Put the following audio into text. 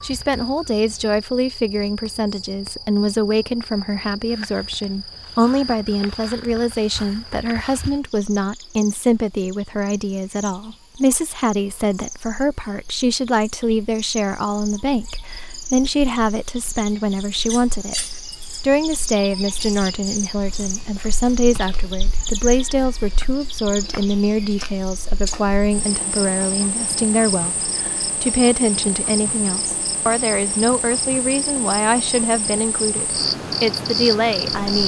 She spent whole days joyfully figuring percentages and was awakened from her happy absorption only by the unpleasant realization that her husband was not in sympathy with her ideas at all. Mrs. Hattie said that for her part she should like to leave their share all in the bank, then she'd have it to spend whenever she wanted it. During the stay of Mr. Norton in Hillerton, and for some days afterward, the Blaisdells were too absorbed in the mere details of acquiring and temporarily investing their wealth to pay attention to anything else. For there is no earthly reason why I should have been included. It's the delay, I mean.